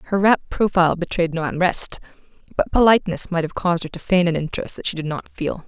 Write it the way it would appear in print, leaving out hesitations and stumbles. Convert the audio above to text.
Her rapt profile betrayed no unrest, but politeness might have caused her to feign an interest that she did not feel.